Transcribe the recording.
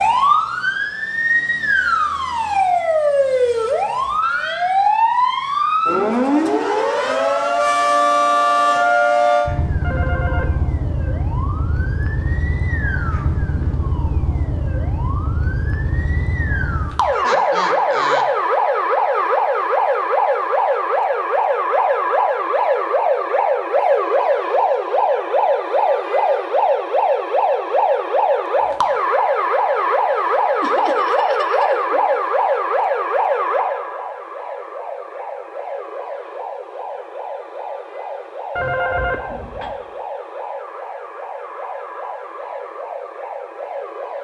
(no speech)